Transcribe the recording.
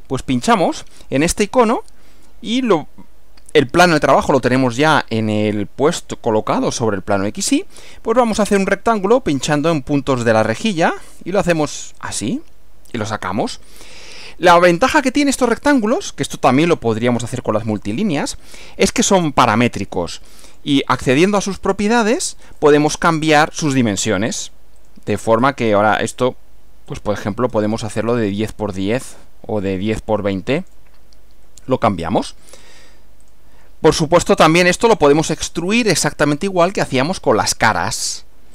pues pinchamos en este icono y el plano de trabajo lo tenemos ya en el puesto colocado sobre el plano XY. Pues vamos a hacer un rectángulo pinchando en puntos de la rejilla y lo hacemos así y lo sacamos. La ventaja que tiene estos rectángulos, que esto también lo podríamos hacer con las multilíneas, es que son paramétricos y accediendo a sus propiedades podemos cambiar sus dimensiones, de forma que ahora esto, pues por ejemplo, podemos hacerlo de 10 por 10 o de 10 por 20, lo cambiamos. Por supuesto, también esto lo podemos extruir exactamente igual que hacíamos con las caras.